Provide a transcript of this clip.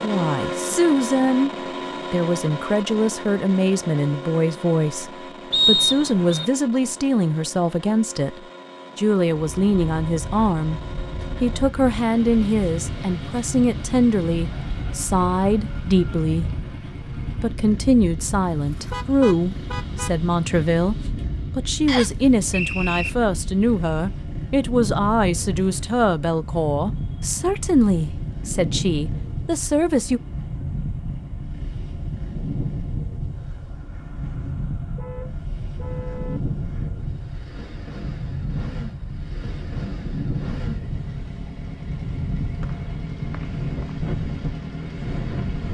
Why, Susan! There was incredulous, hurt amazement in the boy's voice, but Susan was visibly steeling herself against it. Julia was leaning on his arm. He took her hand in his and, pressing it tenderly, sighed deeply, but continued silent. "True," said Montraville, "but she was innocent when I first knew her. It was I seduced her, Belcour." "Certainly," said she. "The service you..."